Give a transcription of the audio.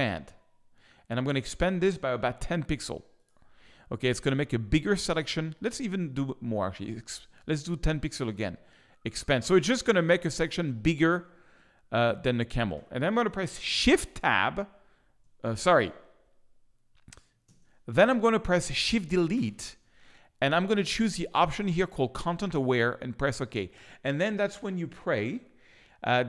And I'm going to expand this by about 10 pixels. Okay, it's going to make a bigger selection. Let's even do more actually. Let's do 10 pixels again. Expand. So it's just going to make a section bigger than the camel. And I'm going to press Shift Tab. Then I'm going to press Shift Delete. And I'm going to choose the option here called Content Aware and press OK. And then that's when you pray.